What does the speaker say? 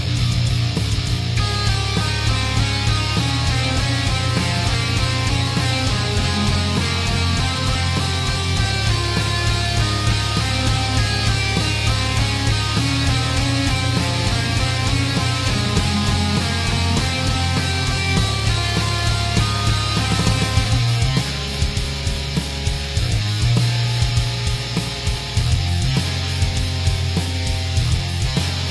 (no speech)